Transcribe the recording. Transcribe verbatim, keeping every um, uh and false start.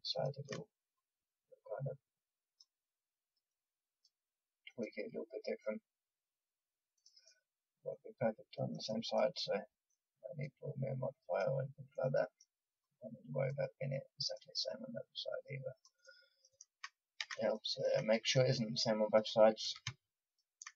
decide to go kind of tweak it a little bit different. Won't be perfect on the same side, so I need to mirror modifier or anything like that. I don't need to worry about getting it exactly the same on the other side either. It helps uh, make sure it isn't the same on both sides.